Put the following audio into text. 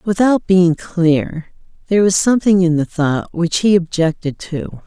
Without being clear, there was something in the thought which he objected to.